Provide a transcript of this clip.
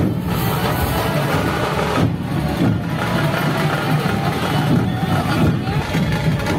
(no speech)